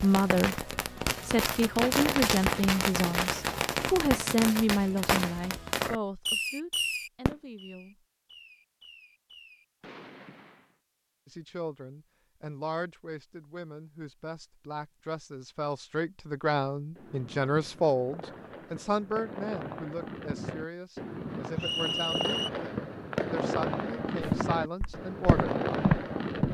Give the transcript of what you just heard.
"Mother," said he, holding her gently in his arms, "who has sent me my lot in life, both of good and of evil?" Children and large-waisted women whose best black dresses fell straight to the ground in generous folds, and sunburnt men who looked as serious as if it were town meeting. There suddenly came silence and order.